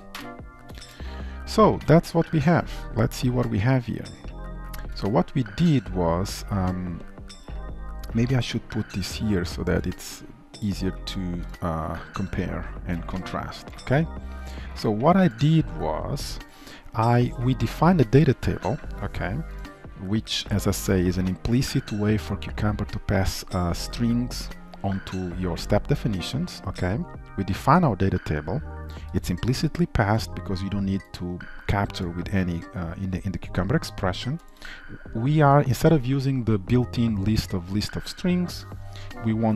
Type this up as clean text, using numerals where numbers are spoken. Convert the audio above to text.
So that's what we have. Let's see what we have here. So what we did was, maybe I should put this here so that it's easier to compare and contrast. Okay, so what I did was we defined a data table, okay, which, as I say, is an implicit way for Cucumber to pass strings onto your step definitions. Okay, we define our data table. It's implicitly passed because you don't need to capture with any in the Cucumber expression. We are, instead of using the built-in list of strings, we want